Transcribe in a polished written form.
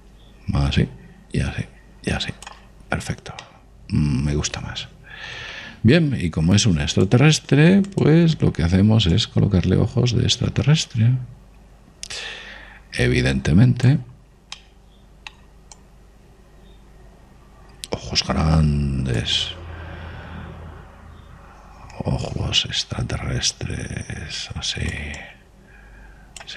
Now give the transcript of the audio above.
Así, y así, y así. Perfecto. Me gusta más. Bien, y como es un extraterrestre, pues lo que hacemos es colocarle ojos de extraterrestre. Evidentemente. Ojos grandes. Ojos extraterrestres, así. Sí,